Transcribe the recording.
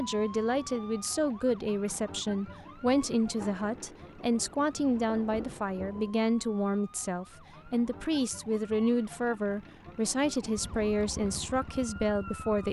Roger, delighted with so good a reception, went into the hut, and squatting down by the fire, began to warm itself, and the priest, with renewed fervor, recited his prayers and struck his bell before the